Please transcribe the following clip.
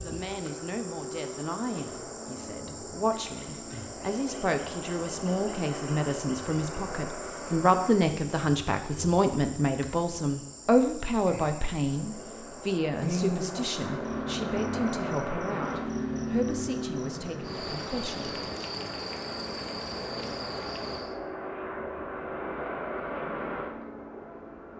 The man is no more dead than I am, he said. Watch me. As he spoke, he drew a small case of medicines from his pocket and rubbed the neck of the hunchback with some ointment made of balsam. Overpowered by pain, fear, and superstition, she begged him to help her out. Her beseeching was taken for confession.